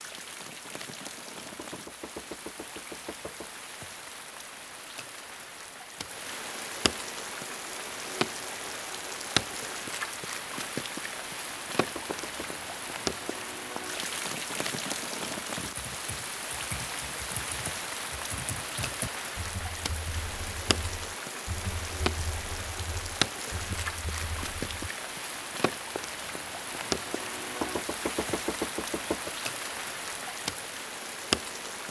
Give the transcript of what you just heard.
(no speech)